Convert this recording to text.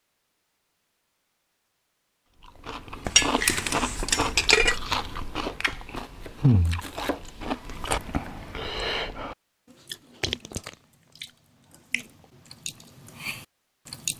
(no speech)